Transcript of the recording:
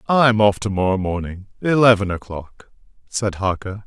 "I'm off tomorrow morning, 11 o'clock," said Harker.